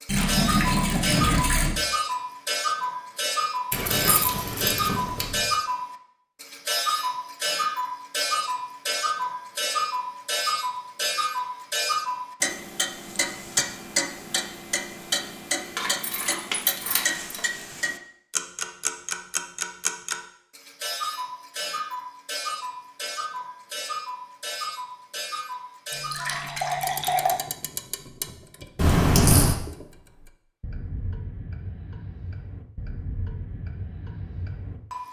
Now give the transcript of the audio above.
(no speech)